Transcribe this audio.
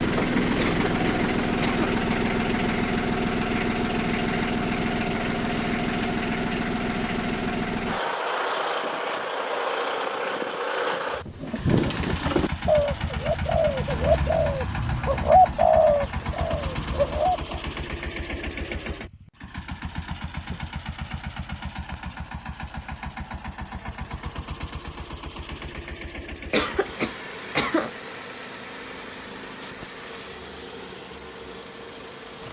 (no speech)